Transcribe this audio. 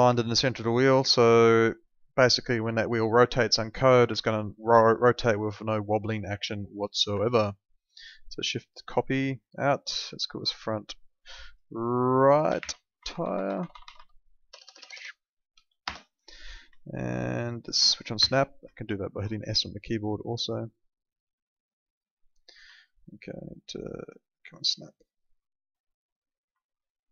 in the center of the wheel, so basically when that wheel rotates uncode, it's going to rotate with no wobbling action whatsoever. So shift copy out, let's go as front right tire, and switch on snap. I can do that by hitting S on the keyboard also. Okay, come on snap.